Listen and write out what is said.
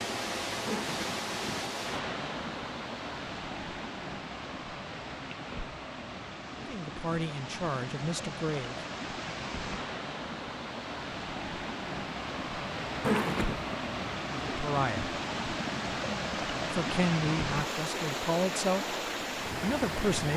Leaving the party in charge of Mr. Grave. Pariah. For can we not justly call it so? Another person